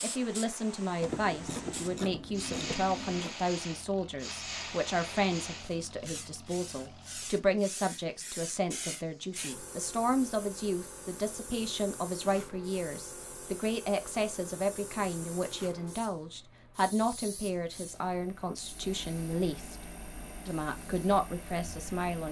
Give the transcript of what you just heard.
If you would listen to my advice, you would make use of the 1,200,000 soldiers, which our friends have placed at his disposal, to bring his subjects to a sense of their duty. The storms of his youth, the dissipation of his riper years, the great excesses of every kind in which he had indulged, had not impaired his iron constitution in the least. Demat could not repress a smile on